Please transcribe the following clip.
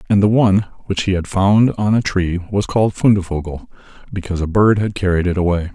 and the one which he had found on a tree was called Fundevogel, because a bird had carried it away.